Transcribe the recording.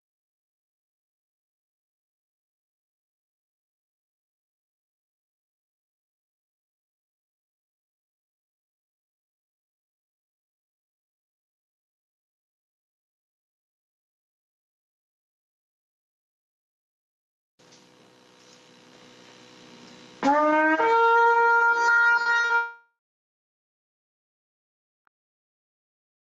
(no speech)